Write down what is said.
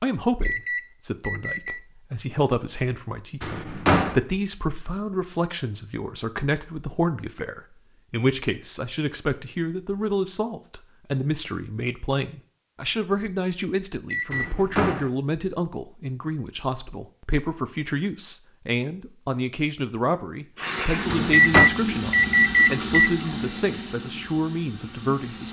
"I am hoping," said Thorndyke, as he held up his hand for my teacup, "that these profound reflections of yours are connected with the Hornby affair, in which case I should expect to hear that the riddle is solved, and the mystery made plain. I should have recognized you instantly from the portrait of your lamented uncle in Greenwich Hospital, paper for future use, and, on the occasion of the robbery, penciled a dated inscription on it, and slipped it into the safe as a sure means of diverting suspicion.